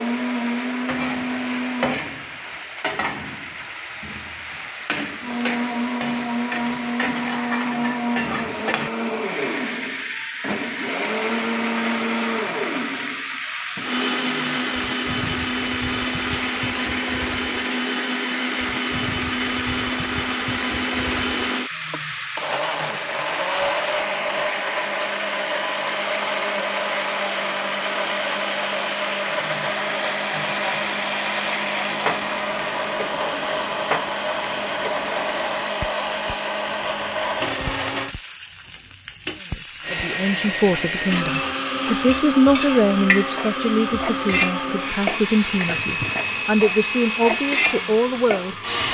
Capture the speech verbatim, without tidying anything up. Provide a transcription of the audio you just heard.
Ancient force of the kingdom, but this was not a realm in which such illegal proceedings could pass with impunity, and it was soon obvious to all the world